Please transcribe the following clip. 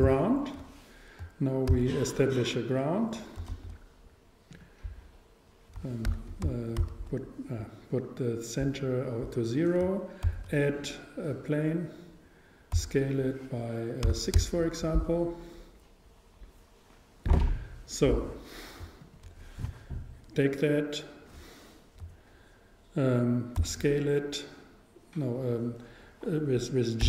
Ground. Now we establish a ground and put the center to 0, add a plane, scale it by 6 for example. So take that, scale it with G.